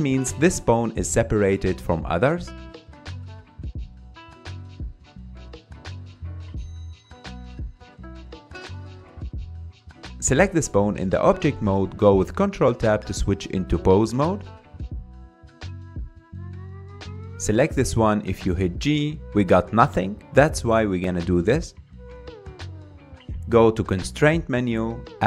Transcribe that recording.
means this bone is separated from others. Select this bone in the object mode, go with Ctrl Tab to switch into pose mode. Select this one. If you hit G, we got nothing. That's why we're gonna do this. Go to Constraint menu,